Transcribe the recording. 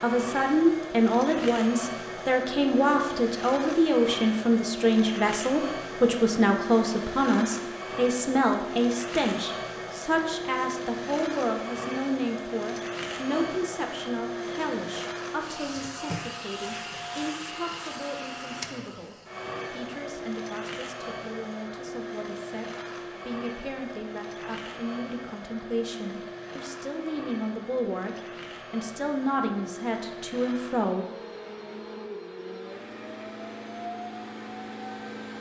Of a sudden, and all at once, there came wafted over the ocean from the strange vessel, which was now close upon us, a smell, a stench, such as the whole world has no name for, no conception of, hellish, utterly suffocating, insufferable, inconceivable. Peters and Augustus took little notice of what he said, being apparently wrapped up in moody contemplation, or still leaning on the bulwark, and still nodding his head to and fro.